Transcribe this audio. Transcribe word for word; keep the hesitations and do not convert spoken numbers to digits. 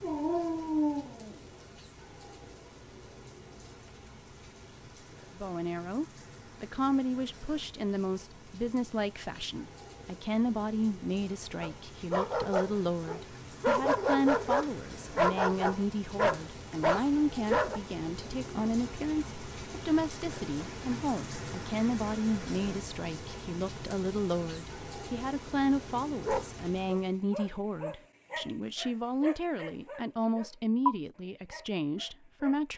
Bow and Arrow, a comedy which pushed in the most businesslike fashion. I ken a body made a strike, he looked a little lord. He had a clan of followers, a nang a needy horde, and the mining camp began to take on an appearance of domesticity and home. I ken a body made a strike, he looked a little lord. He had a clan of followers, a nang a needy horde, which he voluntarily and almost immediately exchanged for matrimony.